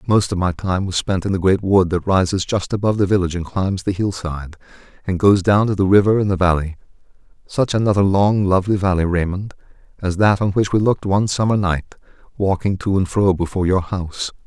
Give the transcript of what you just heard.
Most of my time was spent in the great wood that rises just above the village and climbs the hillside, and goes down to the river in the valley. Such another long, lovely valley, Raymond, as that on which we looked one summer night, walking to and fro before your house.